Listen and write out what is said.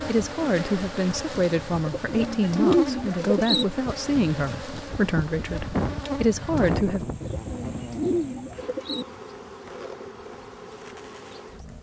It is hard to have been separated from her for 18 months and to go back without seeing her, returned Richard. It is hard to have...